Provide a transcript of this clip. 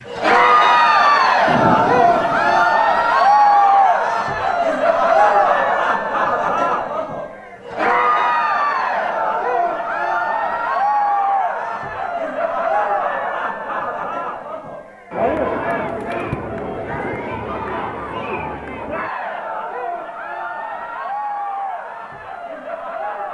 (no speech)